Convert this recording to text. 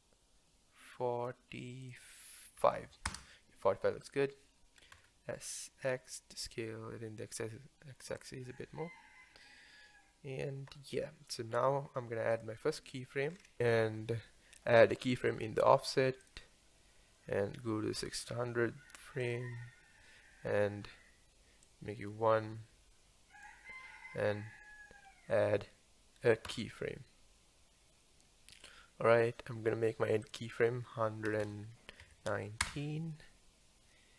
45. 45 looks good. SX to scale it in the x-axis a bit more. And yeah, so now I'm gonna add my first keyframe and add a keyframe in the offset and go to 600 frame and make it 1 and add a keyframe. Alright, I'm gonna make my end keyframe 119